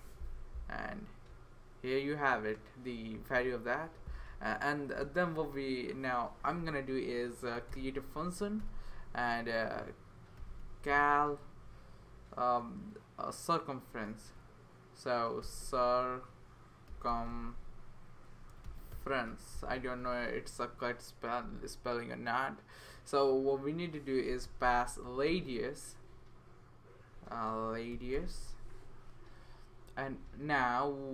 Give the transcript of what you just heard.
and here you have it, the value of that. And then what I'm gonna do is create a function and cal circumference. So circumference, I don't know if it's a correct spelling or not. So what we need to do is pass radius, and now